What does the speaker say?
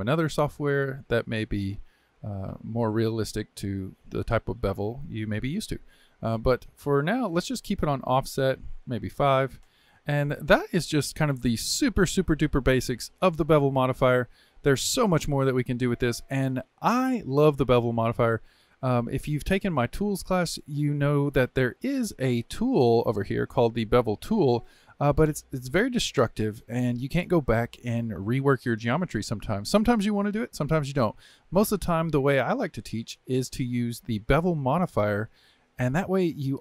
another software that may be more realistic to the type of bevel you may be used to. But for now, let's just keep it on offset, maybe 5. And that is just kind of the super duper basics of the bevel modifier. There's so much more that we can do with this, and I love the bevel modifier. If you've taken my tools class, you know that there is a tool over here called the bevel tool, but it's very destructive, and you can't go back and rework your geometry sometimes. Sometimes you want to do it, sometimes you don't. Most of the time, the way I like to teach is to use the bevel modifier, and that way you